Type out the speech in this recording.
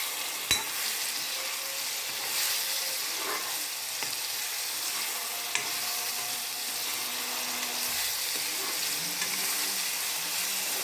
(no speech)